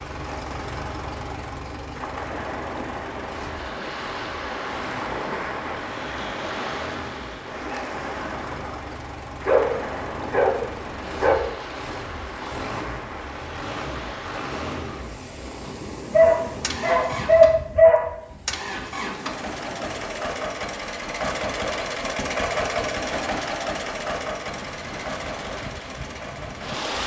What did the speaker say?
(no speech)